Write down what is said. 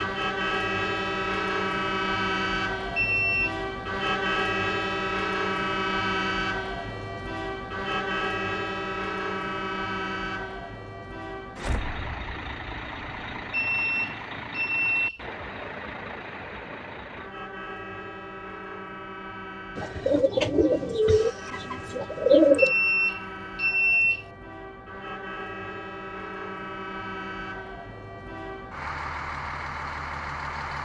(no speech)